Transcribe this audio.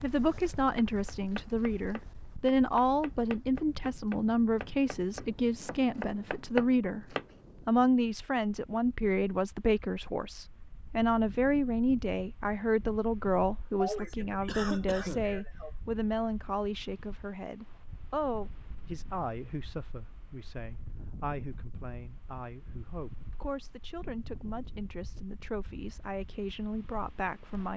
If the book is not interesting to the reader, then in all but an infinitesimal number of cases it gives scant benefit to the reader. Among these friends at one period was the baker's horse, and on a very rainy day I heard the little girl who was looking out of the window say, with a melancholy shake of her head, "Oh, 'tis I who suffer," we say, I who complain, I who hope. Of course the children took much interest in the trophies I occasionally brought back from my